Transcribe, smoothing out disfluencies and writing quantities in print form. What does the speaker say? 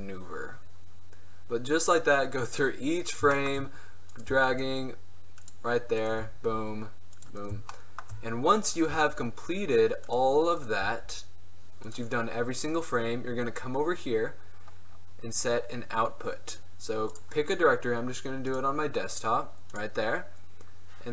maneuver. But just like that, go through each frame, dragging right there, boom, boom. And once you have completed all of that, once you've done every single frame, you're going to come over here and set an output. So pick a directory. I'm just going to do it on my desktop right there.